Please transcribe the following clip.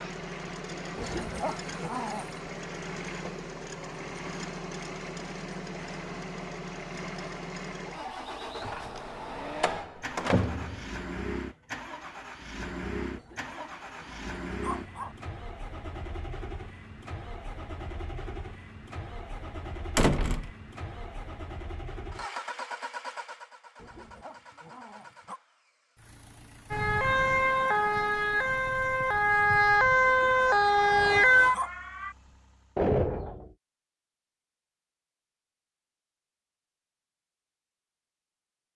(no speech)